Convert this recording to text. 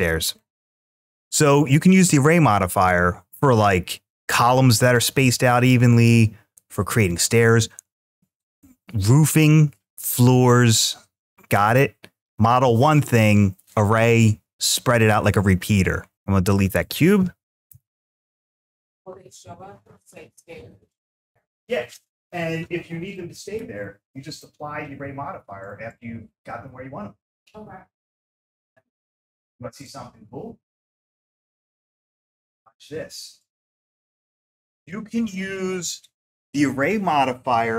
upstairs. So you can use the array modifier for like columns that are spaced out evenly, for creating stairs, roofing, floors. Got it? Model one thing, array, spread it out like a repeater. I'm going to delete that cube. Yes. And if you need them to stay there, you just apply the array modifier after you got them where you want them. Okay. You want to see something cool? Watch this. You can use the array modifier